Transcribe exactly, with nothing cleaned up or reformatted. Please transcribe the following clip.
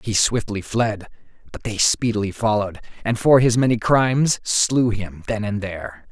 He swiftly fled, but they speedily followed, and for his many crimes slew him then and there.